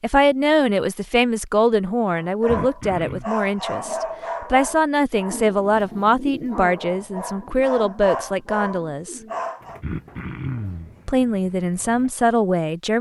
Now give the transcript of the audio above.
If I had known it was the famous golden horn, I would have looked at it with more interest. But I saw nothing save a lot of moth-eaten barges and some queer little boats like gondolas. Plainly that in some subtle way,